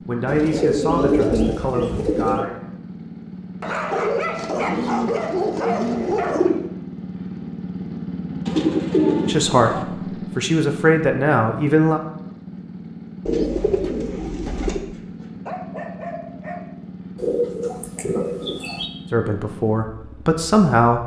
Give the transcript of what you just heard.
When Dionysius saw the dress, the color of the sky, anxious heart, for she was afraid that now, even there had been before, but somehow